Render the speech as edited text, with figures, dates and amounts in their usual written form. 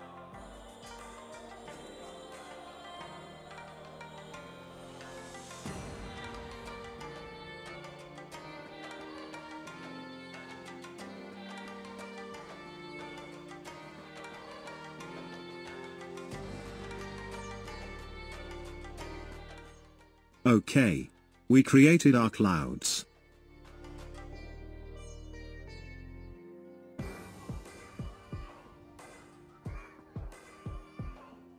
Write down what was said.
Okay. We created our clouds.